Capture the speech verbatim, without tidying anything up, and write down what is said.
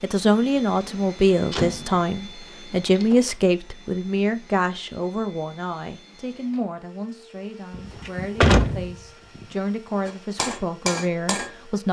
It was only an automobile this time, and Jimmy escaped with a mere gash over one eye. Taken more than one stray down squarely in place during the course of his football career was not